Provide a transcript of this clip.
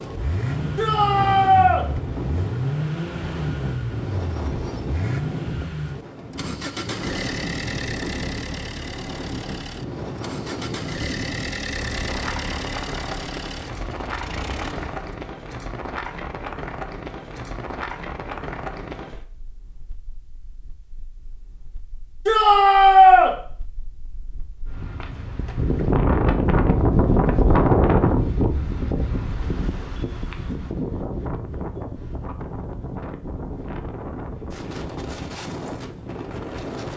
(no speech)